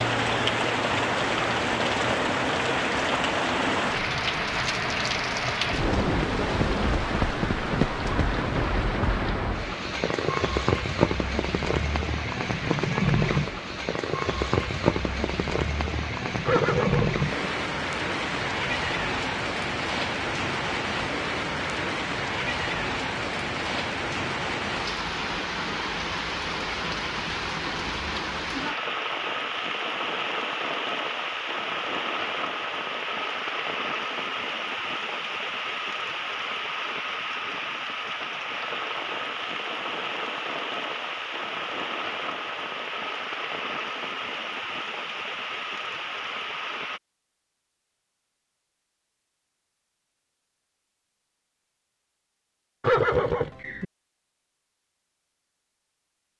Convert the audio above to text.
(no speech)